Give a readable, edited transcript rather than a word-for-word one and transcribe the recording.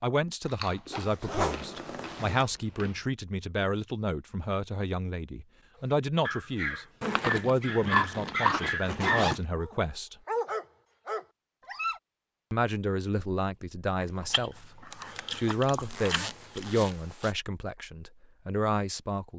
I went to the Heights as I proposed. My housekeeper entreated me to bear a little note from her to her young lady, and I did not refuse, for the worthy woman was not conscious of anything odd in her request. I imagined her as little likely to die as myself. She was rather thin, but young and fresh-complexioned, and her eyes sparkled